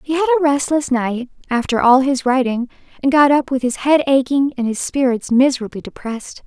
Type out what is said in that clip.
He had a restless night after all his writing and got up with his head aching and his spirits miserably depressed.